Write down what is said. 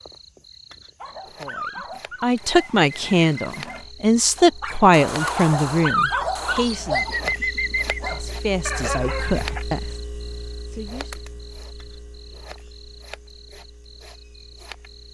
I took my candle and slipped quietly from the room, hastening as fast as I could.